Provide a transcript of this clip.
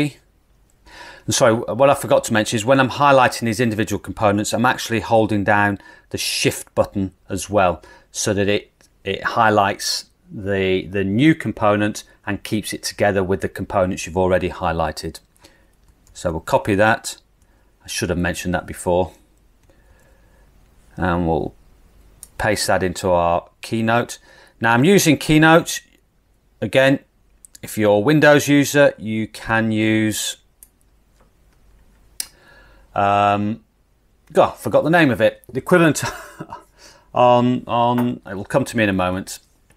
And sorry, what I forgot to mention is when I'm highlighting these individual components, I'm actually holding down the shift button as well, so that it highlights the new component and keeps it together with the components you've already highlighted. So we'll copy that. I should have mentioned that before. And we'll paste that into our Keynote. Now I'm using Keynote. Again, if you're a Windows user, you can use forgot the name of it. The equivalent on it will come to me in a moment.